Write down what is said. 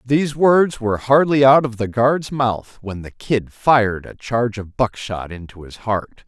These words were hardly out of the guard's mouth when the kid fired a charge of buckshot into his heart.